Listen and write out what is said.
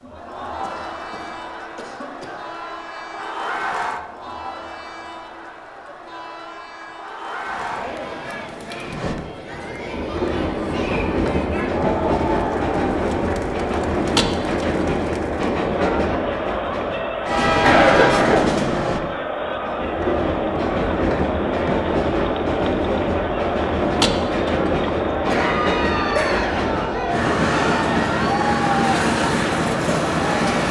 (no speech)